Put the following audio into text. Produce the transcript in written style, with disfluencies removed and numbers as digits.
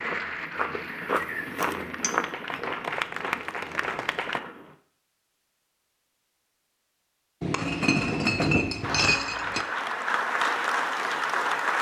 (no speech)